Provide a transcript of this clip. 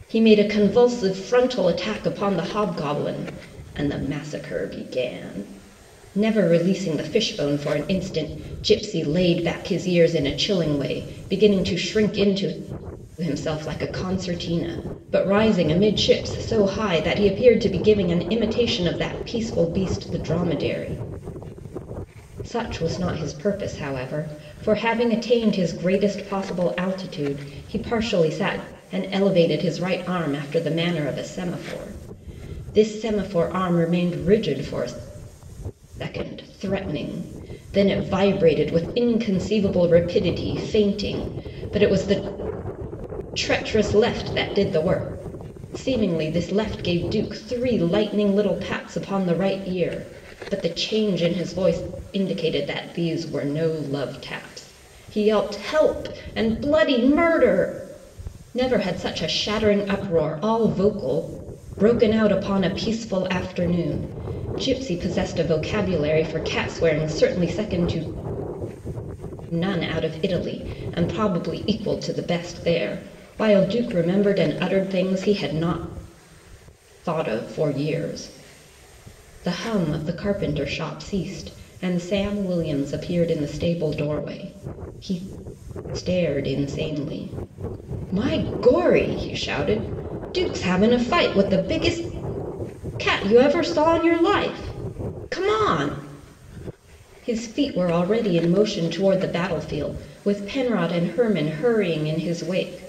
He made a convulsive frontal attack upon the hobgoblin, and the massacre began. Never releasing the fishbone for an instant, Gypsy laid back his ears in a chilling way, beginning to shrink into himself like a concertina, but rising amidships so high that he appeared to be giving an imitation of that peaceful beast the dromedary. Such was not his purpose, however, for having attained his greatest possible altitude, he partially sat and elevated his right arm after the manner of a semaphore. This semaphore arm remained rigid for a second, threatening. Then it vibrated with inconceivable rapidity, fainting, but it was the treacherous left that did the work. Seemingly, this left gave Duke 3 lightning little pats upon the right ear, but the change in his voice indicated that these were no love taps. He yelped, "Help!" and "Bloody murder!" Never had such a shattering uproar, all vocal, broken out upon a peaceful afternoon. Gypsy possessed a vocabulary for cat swearing certainly second to none out of Italy, and probably equal to the best there, while Duke remembered and uttered things he had not thought of for years. The hum of the carpenter shop ceased, and Sam Williams appeared in the stable doorway. He stared insanely. "My gory!" he shouted. "Duke's having a fight with the biggest cat you ever saw in your life! Come on!" His feet were already in motion toward the battlefield, with Penrod and Herman hurrying in his wake.